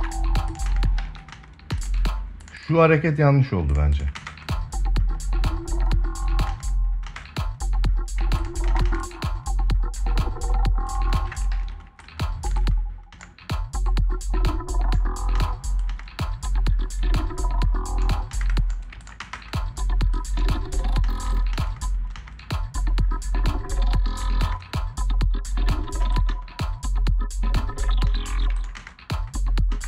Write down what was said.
Şu hareket yanlış oldu bence.